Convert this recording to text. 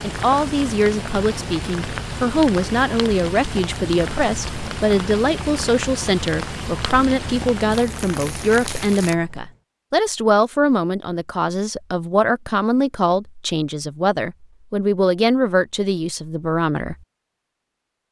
In all these years of public speaking, her home was not only a refuge for the oppressed, but a delightful social center where prominent people gathered from both Europe and America. Let us dwell for a moment on the causes of what are commonly called changes of weather, when we will again revert to the use of the barometer.